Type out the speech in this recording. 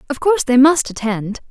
Of course they must attend.